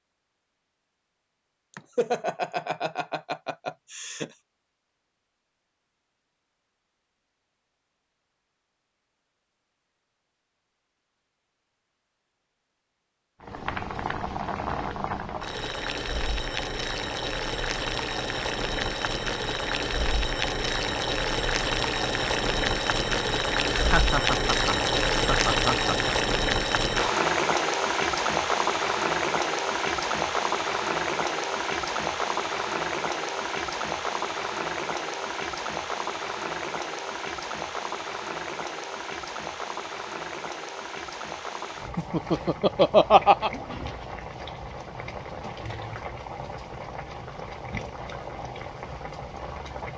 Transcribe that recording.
(no speech)